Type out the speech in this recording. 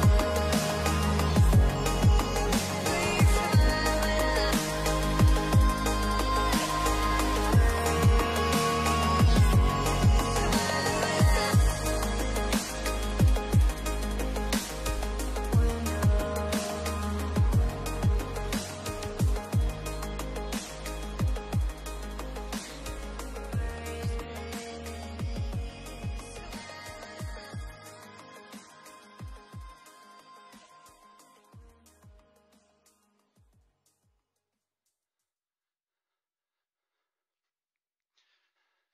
(no speech)